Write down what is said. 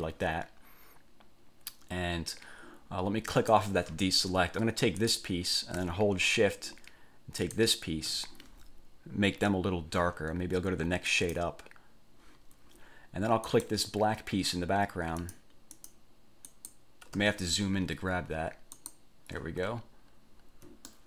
like that. And let me click off of that to deselect. I'm going to take this piece and then hold shift and take this piece, make them a little darker. Maybe I'll go to the next shade up. And then I'll click this black piece in the background. I may have to zoom in to grab that. There we go.